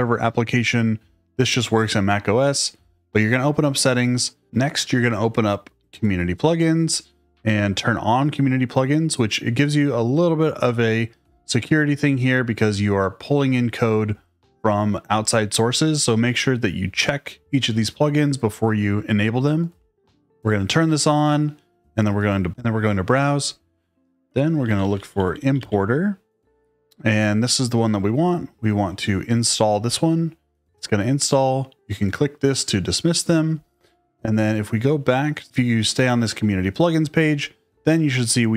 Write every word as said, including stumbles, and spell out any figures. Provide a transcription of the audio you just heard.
whatever application. This just works on Mac O S, but you're going to open up settings. Next, you're going to open up community plugins and turn on community plugins, which it gives you a little bit of a security thing here because you are pulling in code from outside sources. So make sure that you check each of these plugins before you enable them. We're going to turn this on, and then we're going to and then we're going to browse. Then we're going to look for importer, and this is the one that we want. We want to install this one. It's going to install. You can click this to dismiss them. And then if we go back, if you stay on this community plugins page, then you should see we